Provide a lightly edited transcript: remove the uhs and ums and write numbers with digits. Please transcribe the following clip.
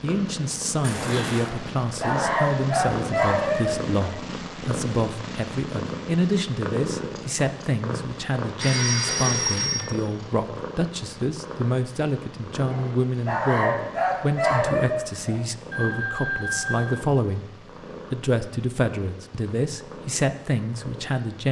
The ancient society of the upper classes held himself above this law, as above every other. In addition to this, he said things which had the genuine sparkle of the old rock. Duchesses, the most delicate and charming women in the world, went into ecstasies over couplets like the following, addressed to the Federates. To this, he said things which had the